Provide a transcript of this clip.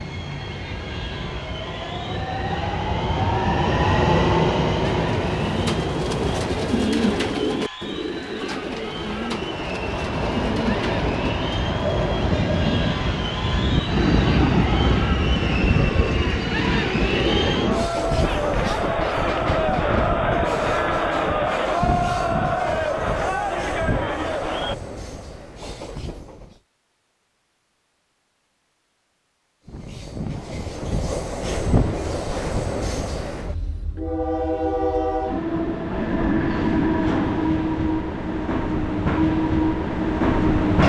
(no speech)